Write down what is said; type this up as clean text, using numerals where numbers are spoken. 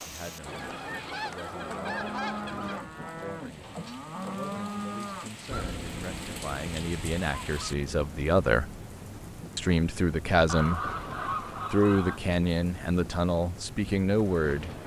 had no concern in rectifying any of the inaccuracies of the other. Streamed through the chasm, through the canyon and the tunnel, speaking no word,